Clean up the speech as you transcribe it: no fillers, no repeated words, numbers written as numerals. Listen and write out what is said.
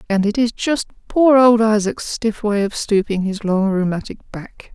and it is just poor old Isaac's stiff way of stooping his long rheumatic back.